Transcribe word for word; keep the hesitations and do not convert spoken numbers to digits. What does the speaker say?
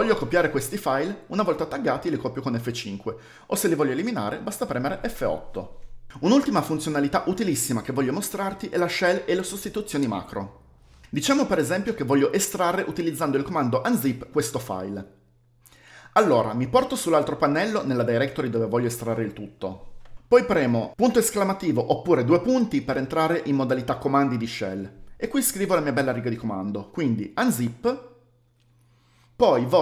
Voglio copiare questi file, una volta taggati li copio con F cinque, o se li voglio eliminare basta premere F otto. Un'ultima funzionalità utilissima che voglio mostrarti è la shell e le sostituzioni macro. Diciamo per esempio che voglio estrarre utilizzando il comando unzip questo file. Allora, mi porto sull'altro pannello nella directory dove voglio estrarre il tutto. Poi premo punto esclamativo oppure due punti per entrare in modalità comandi di shell. E qui scrivo la mia bella riga di comando, quindi unzip, poi